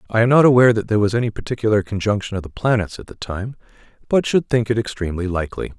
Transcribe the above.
I am not aware that there was any particular conjunction of the planets at the time, but should think it extremely likely.